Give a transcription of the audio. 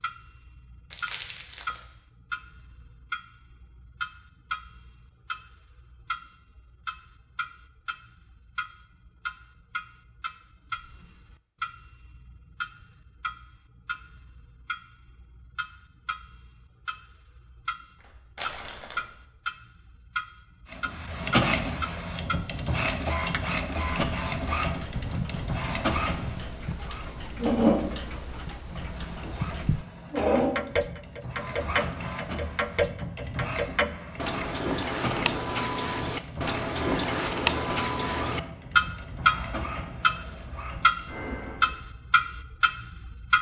(no speech)